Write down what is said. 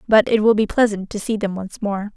but it will be pleasant to see them once more.